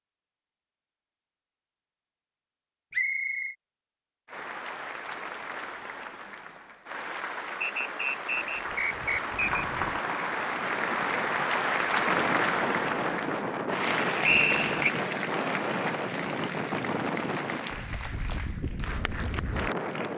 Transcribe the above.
(no speech)